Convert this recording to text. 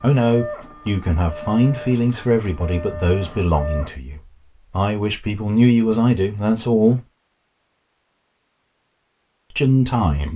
Oh no, you can have fine feelings for everybody but those belonging to you. I wish people knew you as I do, that's all. Question time.